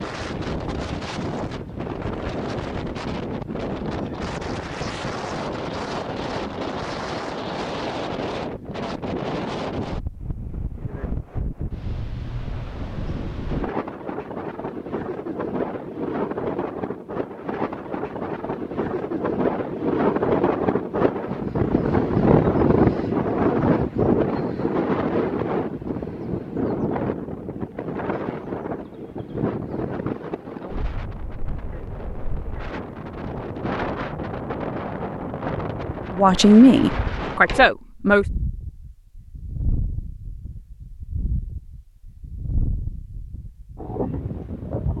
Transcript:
Watching me. Quite so. Most